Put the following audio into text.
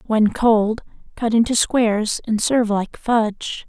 When cold, cut into squares and serve like fudge.